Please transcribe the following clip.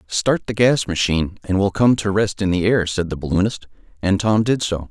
"Start the gas machine and we'll come to rest in the air," said the balloonist, and Tom did so.